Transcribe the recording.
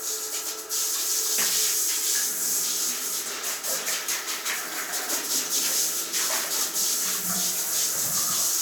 (no speech)